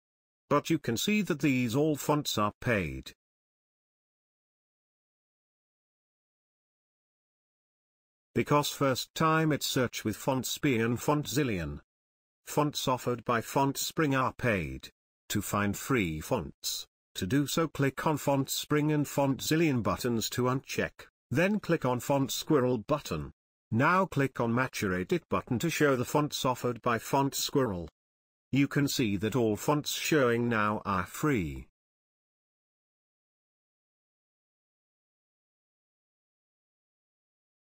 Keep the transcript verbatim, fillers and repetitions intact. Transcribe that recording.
But you can see that these all fonts are paid. Because first time it search with FontSphere and FontZillion. Fonts offered by FontSpring are paid. To find free fonts, to do so click on FontSpring and FontZillion buttons to uncheck, then click on FontSquirrel button. Now click on Maturate It button to show the fonts offered by FontSquirrel. You can see that all fonts showing now are free.